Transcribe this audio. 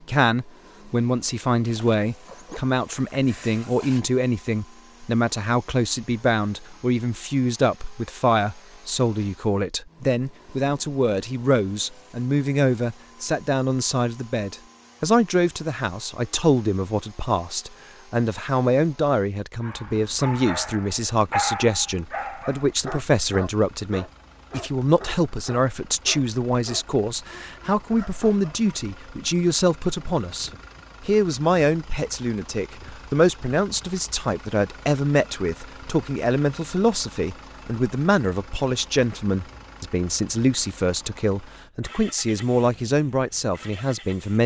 can, when once he find his way, come out from anything or into anything, no matter how close it be bound, or even fused up with fire, solder you call it. Then, without a word, he rose, and moving over, sat down on the side of the bed. As I drove to the house, I told him of what had passed, and of how my own diary had come to be of some use through Mrs. Harker's suggestion, at which the Professor interrupted me. If you will not help us in our effort to choose the wisest course, how can we perform the duty which you yourself put upon us? Here was my own pet lunatic, the most pronounced of his type that I had ever met with, talking elemental philosophy, and with the manner of a polished gentleman. Has been since Lucy first took ill, and Quincy is more like his own bright self than he has been for many